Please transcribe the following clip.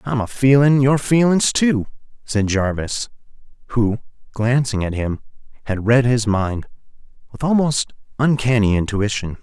"I'm a-feelin' your feelin's too," said Jarvis, who, glancing at him, had read his mind with almost uncanny intuition.